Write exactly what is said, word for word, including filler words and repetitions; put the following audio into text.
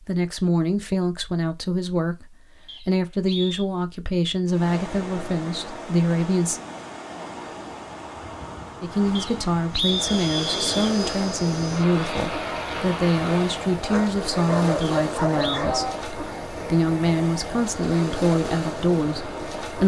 The next morning Felix went out to his work, and after the usual occupations of Agatha were finished, the Arabian, taking his guitar, played some airs so entrancingly beautiful that they at once drew tears of sorrow and delight from my eyes. The young man was constantly employed out of doors,